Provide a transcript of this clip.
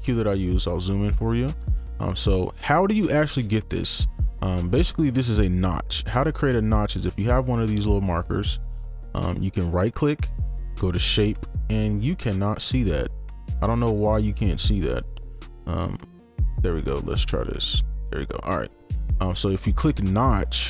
key that I use. I'll zoom in for you. So how do you actually get this? Basically, this is a notch. How to create a notch is if you have one of these little markers, you can right click, go to shape, and you cannot see that. I don't know why you can't see that. There we go. Let's try this. There we go. All right. So if you click notch,